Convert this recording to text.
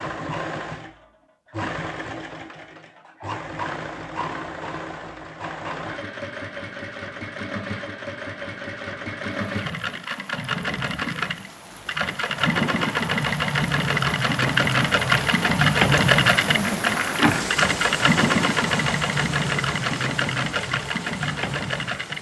(no speech)